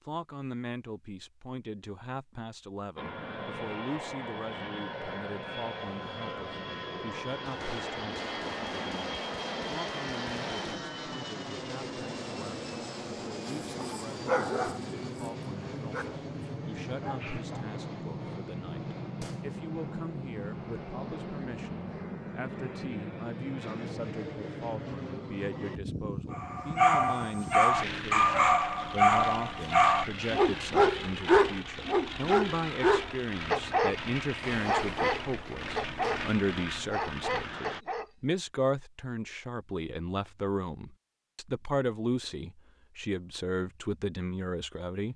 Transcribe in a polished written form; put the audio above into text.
Clock on the mantelpiece pointed to 11:30 before Lucy the Resolute permitted Falkland the Helpless to shut up his tongue. Clock on the mantelpiece pointed to 11:30 before Lucy the Resolute permitted Falkland the Helpless to shut up his task book for the night. If you will come here, with Papa's permission, after tea, my views on the subject of Falkland will be at your disposal. Female mind does occasionally, though not often, project itself into the future, knowing by experience that interference would be hopeless under these circumstances. Miss Garth turned sharply and left the room. The part of Lucy, she observed with the demurest gravity,